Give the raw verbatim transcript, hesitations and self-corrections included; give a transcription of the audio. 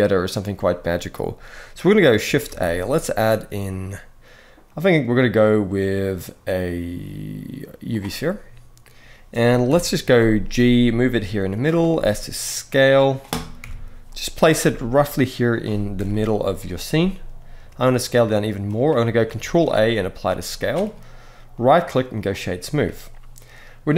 or something quite magical. So we're gonna go Shift A. Let's add in, I think we're gonna go with a U V sphere. And let's just go G, move it here in the middle, S to scale. Just place it roughly here in the middle of your scene. I'm gonna scale down even more. I'm gonna go Control A and apply to scale. Right click and go Shade Smooth.